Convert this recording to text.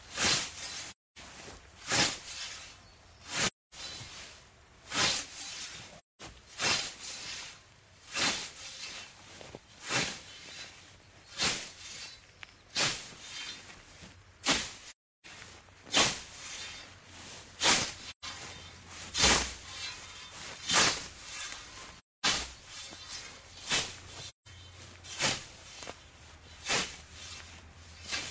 (no speech)